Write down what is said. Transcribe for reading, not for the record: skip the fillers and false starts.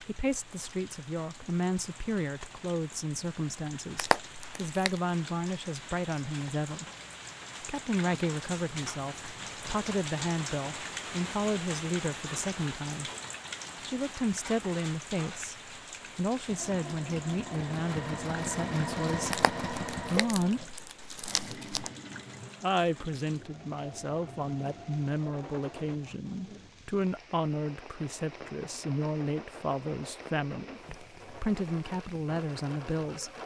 He paced the streets of York, a man superior to clothes and circumstances, his vagabond varnish as bright on him as ever. Captain Wragge recovered himself, pocketed the handbill, and followed his leader for the second time. She looked him steadily in the face, and all she said when he had neatly rounded his last sentence was, "Go on." "I presented myself on that memorable occasion to an honored preceptress in your late father's family," printed in capital letters on the bills,